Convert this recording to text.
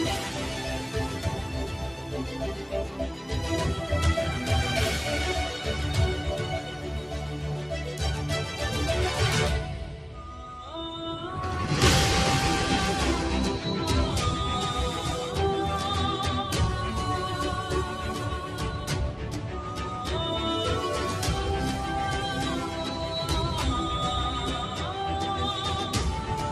(no speech)